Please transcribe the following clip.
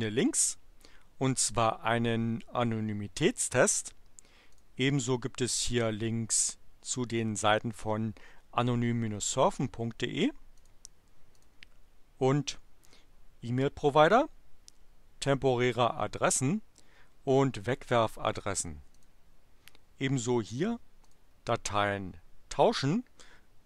Links, und zwar einen Anonymitätstest. Ebenso gibt es hier Links zu den Seiten von anonym-surfen.de und E-Mail-Provider, temporäre Adressen und Wegwerfadressen. Ebenso hier Dateien tauschen